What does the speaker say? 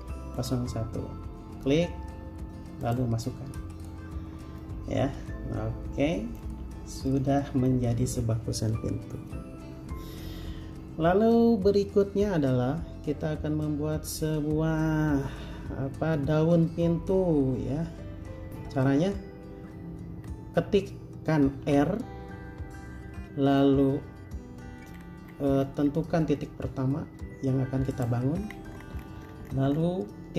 01. Klik lalu masukkan. Ya, oke. Sudah menjadi sebuah kusen pintu. Lalu berikutnya adalah kita akan membuat sebuah daun pintu ya. Caranya ketikkan R, lalu tentukan titik pertama yang akan kita bangun, lalu